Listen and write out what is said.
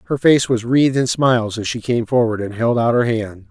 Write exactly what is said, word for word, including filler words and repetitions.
Her face was wreathed in smiles as she came forward and held out her hand.